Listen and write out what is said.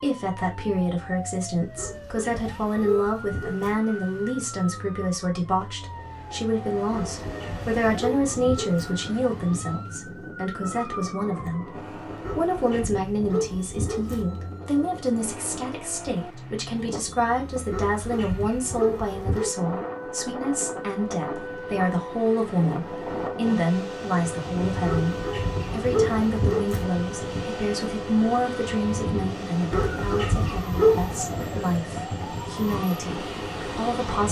if at that period of her existence, Cosette had fallen in love with a man in the least unscrupulous or debauched, she would have been lost, for there are generous natures which yield themselves, and Cosette was one of them. One of woman's magnanimities is to yield. They lived in this ecstatic state, which can be described as the dazzling of one soul by another soul, sweetness and depth. They are the whole of woman. In them lies the whole of heaven. Every time that the wind blows, it bears with it more of the dreams of men than the clouds of heaven. That's life, humanity, all the possibilities.